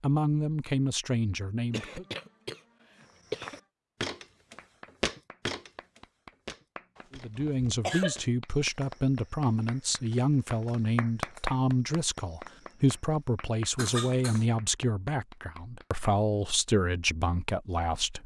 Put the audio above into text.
Among them came a stranger named... The doings of these two pushed up into prominence a young fellow named Tom Driscoll, whose proper place was away in the obscure background. A foul steerage bunk at last.